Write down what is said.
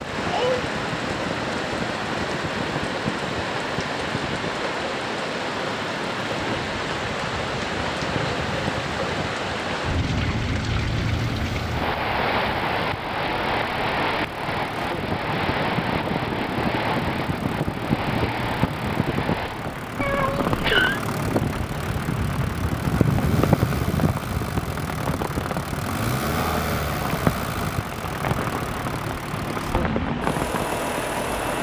(no speech)